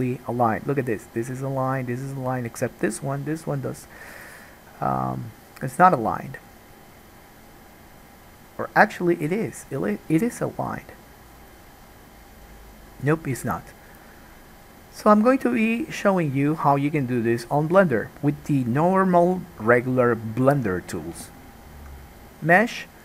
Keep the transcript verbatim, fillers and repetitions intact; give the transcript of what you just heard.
aligned. Look at this. This is aligned. This is aligned. Except this one. This one does. Um, it's not aligned. Or actually, it is. It, it is aligned. Nope, it's not. So I'm going to be showing you how you can do this on Blender with the normal regular Blender tools. Mesh,